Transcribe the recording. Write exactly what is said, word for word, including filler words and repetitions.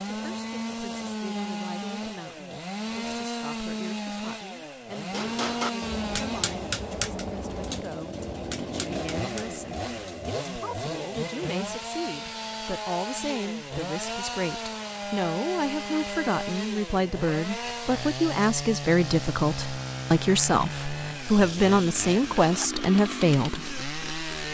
The first thing the princess did on arriving at the mountain was to stop her ears for cotton, and then, making up her mind which was the best way to go, she began to listen. It is possible that you may succeed, but all the same the risk is great. "No, I have not forgotten," replied the bird, "but what you ask is very difficult, like yourself, who have been on the same quest and have failed.